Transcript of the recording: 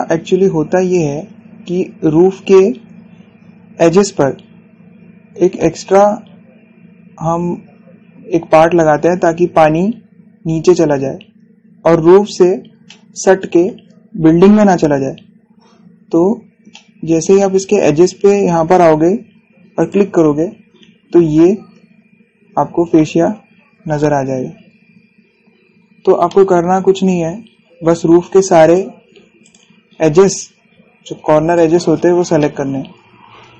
Actually होता ये है कि रूफ के एजेस पर एक एक्स्ट्रा हम एक पार्ट लगाते हैं ताकि पानी नीचे चला जाए और रूफ से सट के बिल्डिंग में ना चला जाए। तो जैसे ही आप इसके एजेस पे यहाँ पर आओगे और क्लिक करोगे तो ये आपको फेशिया नज़र आ जाएगा। तो आपको करना कुछ नहीं है, बस रूफ के सारे एजेस जो कॉर्नर एजेस होते हैं वो सेलेक्ट करने हैं।